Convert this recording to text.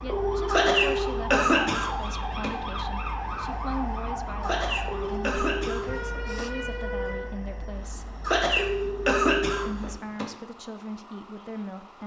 Yet, just before she left the place for convocation, she flung Roy's violets and put Gilbert's lilies of the valley in their place. In his arms for the children to eat with their milk.